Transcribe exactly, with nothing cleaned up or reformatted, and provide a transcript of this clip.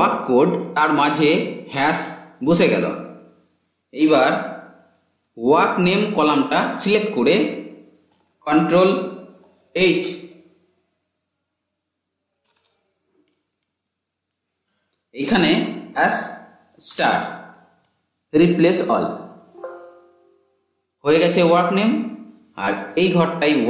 Barcode তার মাঝে hash বসে গেল। এইবার ওয়ার্ক নেম কলামটা সিলেক্ট করে কন্ট্রোল এইচ এখানে অ্যাস স্টার রিপ্লেস অল হয়ে গেছে ওয়ার্ক নেম। আর এই ঘরটাই